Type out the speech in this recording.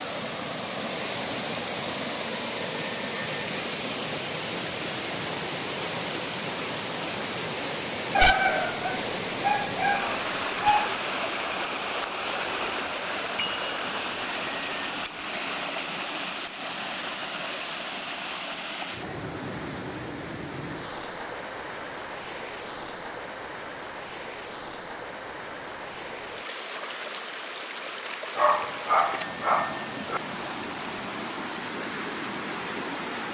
(no speech)